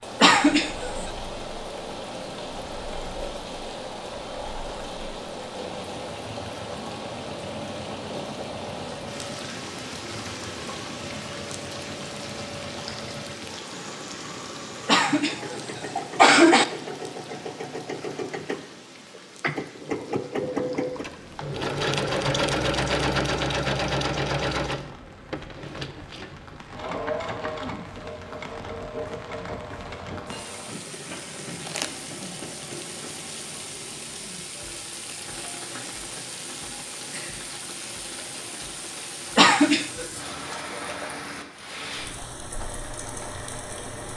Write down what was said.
(no speech)